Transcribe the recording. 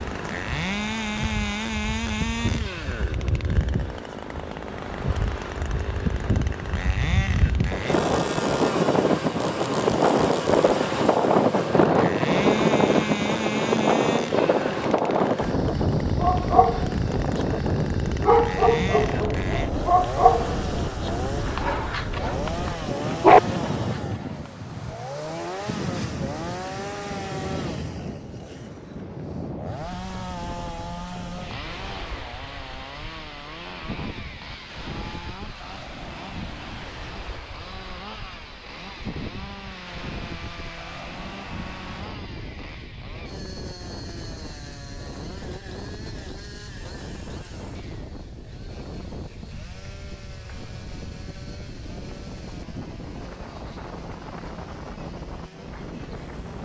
(no speech)